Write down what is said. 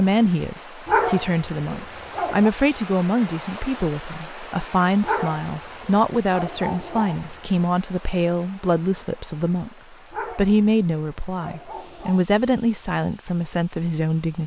man he is." He turned to the monk. "I'm afraid to go among decent people with him." A fine smile, not without a certain slyness, came onto the pale, bloodless lips of the monk. But he made no reply, and was evidently silent from a sense of his own dignity.